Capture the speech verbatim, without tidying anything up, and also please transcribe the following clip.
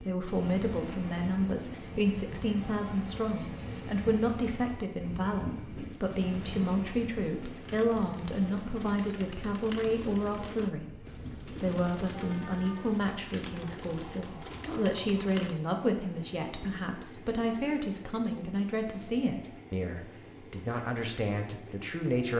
They were formidable from their numbers, being sixteen thousand strong, and were not defective in valour, but being tumultuary troops, ill-armed and not provided with cavalry or artillery. They were but an unequal match for the king's forces. Not that she is really in love with him as yet, perhaps, but I fear it is coming, and I dread to see it. Mir did not understand the true nature